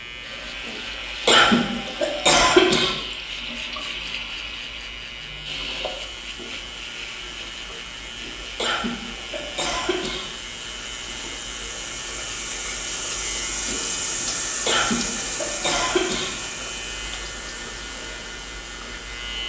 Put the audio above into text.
(no speech)